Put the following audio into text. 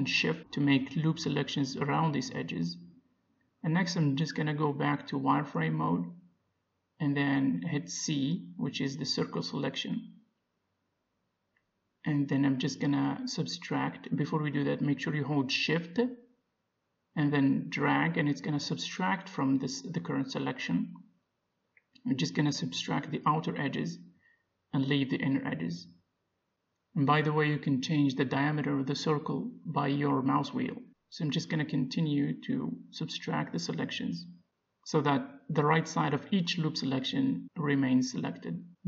Shift to make loop selections around these edges. And next I'm just going to go back to wireframe mode and then hit C, which is the circle selection. And then I'm just going to subtract. Before we do that, make sure you hold Shift and then drag, and it's going to subtract from the current selection. I'm just going to subtract the outer edges and leave the inner edges. And by the way, you can change the diameter of the circle by your mouse wheel. So I'm just going to continue to subtract the selections so that the right side of each loop selection remains selected.